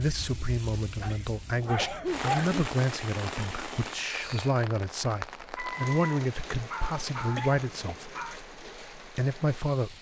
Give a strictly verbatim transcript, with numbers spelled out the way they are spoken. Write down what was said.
this supreme moment of mental anguish, I remember glancing at our bunk, which was lying on its side, and wondering if it could possibly right itself, and if my father